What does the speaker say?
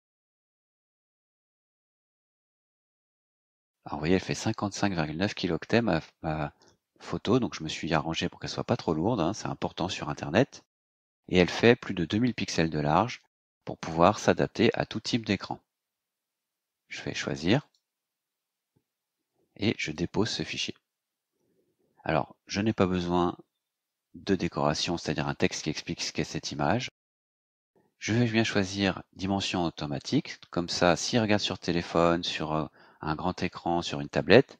Alors, vous voyez, elle fait 55,9 kilooctets ma photo, donc je me suis arrangé pour qu'elle soit pas trop lourde, hein, c'est important sur Internet. Et elle fait plus de 2000 pixels de large pour pouvoir s'adapter à tout type d'écran. Je fais choisir et je dépose ce fichier. Alors, je n'ai pas besoin de décoration, c'est-à-dire un texte qui explique ce qu'est cette image. Je vais bien choisir dimension automatique, comme ça, s'il regarde sur téléphone, sur un grand écran, sur une tablette,